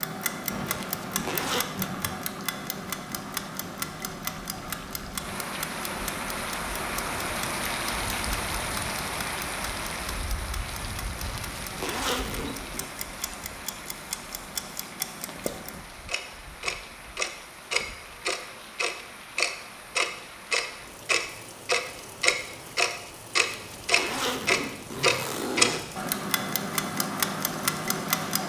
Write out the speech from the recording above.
(no speech)